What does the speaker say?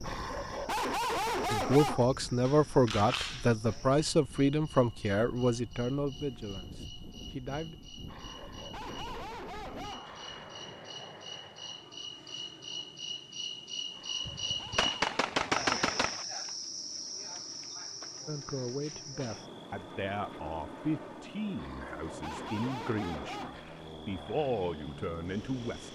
The blue fox never forgot that the price of freedom from care was eternal vigilance. He dived... to await death. There are 15 houses in Green Street before you turn into West.